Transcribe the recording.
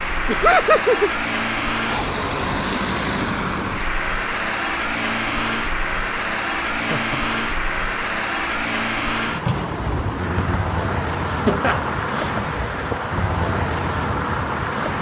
(no speech)